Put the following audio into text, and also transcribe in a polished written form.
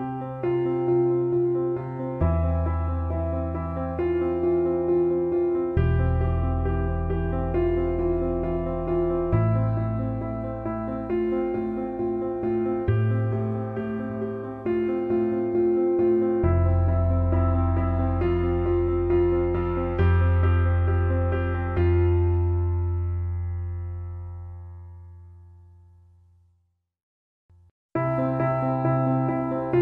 (no speech)